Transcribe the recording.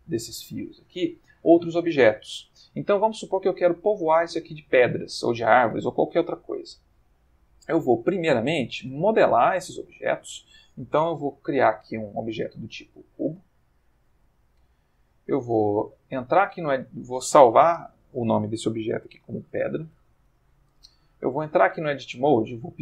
desses fios aqui outros objetos. Então vamos supor que eu quero povoar isso aqui de pedras, ou de árvores, ou qualquer outra coisa. Eu vou primeiramente modelar esses objetos. Então eu vou criar aqui um objeto do tipo cubo. Eu vou entrar aqui vou salvar o nome desse objeto aqui como pedra. Eu vou entrar aqui no Edit Mode, vou